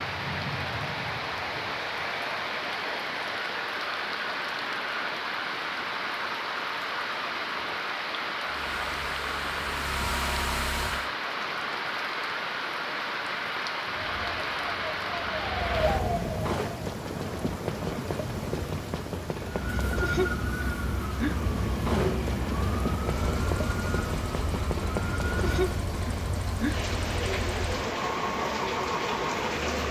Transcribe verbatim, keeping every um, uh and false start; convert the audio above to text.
(no speech)